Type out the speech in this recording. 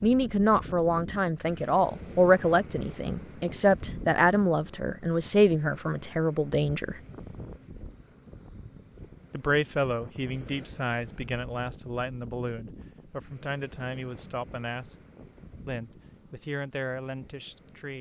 Mimi could not for a long time think at all, or recollect anything, except that Adam loved her and was saving her from a terrible danger. The brave fellow, heaving deep sighs, began at last to lighten the balloon, but from time to time he would stop and ask, "Lend, with here and there a Lentish tree."